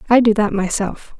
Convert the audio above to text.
I do that myself.